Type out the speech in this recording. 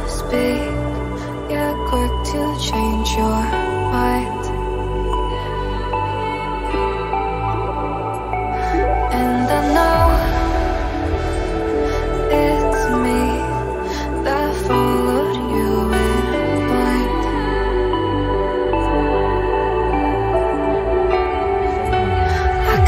Speak, yeah, quick to change your mind. And I know it's me that followed you in blind. I